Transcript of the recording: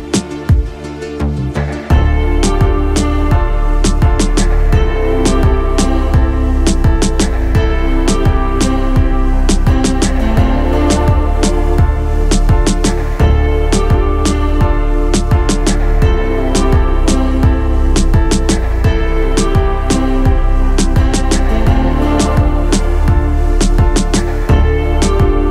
(no speech)